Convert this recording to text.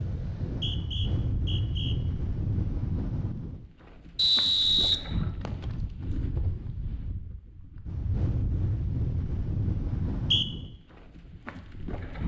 (no speech)